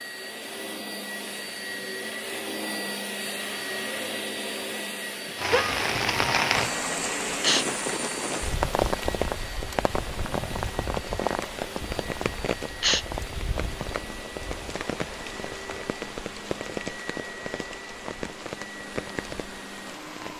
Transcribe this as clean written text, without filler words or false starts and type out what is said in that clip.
(no speech)